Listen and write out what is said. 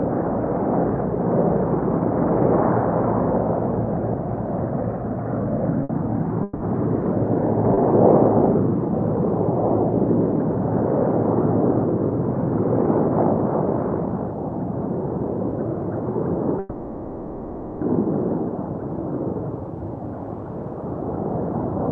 (no speech)